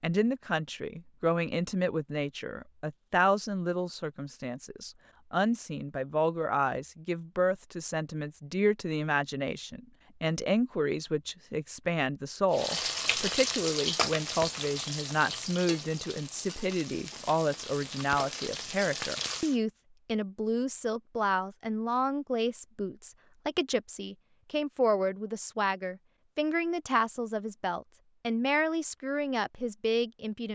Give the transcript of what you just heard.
And in the country, growing intimate with nature, 1,000 little circumstances, unseen by vulgar eyes, give birth to sentiments dear to the imagination, and enquiries which expand the soul, particularly when cultivation has not smoothed into insipidity all its originality of character. A youth in a blue silk blouse and long lace boots, like a gypsy, came forward with a swagger, fingering the tassels of his belt, and merrily screwing up his big, impudent